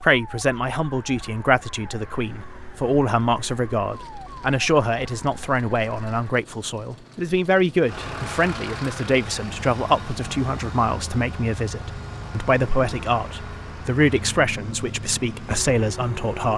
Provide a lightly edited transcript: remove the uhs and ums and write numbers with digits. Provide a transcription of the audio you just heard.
Pray present my humble duty and gratitude to the Queen for all her marks of regard, and assure her it is not thrown away on an ungrateful soil. It has been very good and friendly of Mr. Davison to travel upwards of 200 miles to make me a visit, and by the poetic art, the rude expressions which bespeak a sailor's untaught heart,